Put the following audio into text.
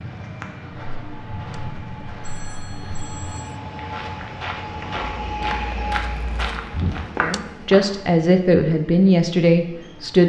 Just as if it had been yesterday, stood